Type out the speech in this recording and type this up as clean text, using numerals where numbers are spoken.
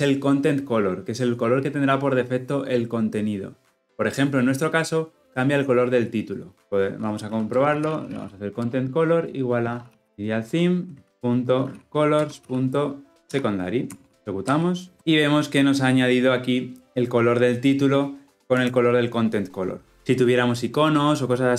el content color, que es el color que tendrá por defecto el contenido. Por ejemplo, en nuestro caso, cambia el color del título. Pues vamos a comprobarlo, vamos a hacer content color igual a theme.colors.secondary. Ejecutamos y vemos que nos ha añadido aquí el color del título con el color del content color. Si tuviéramos iconos o cosas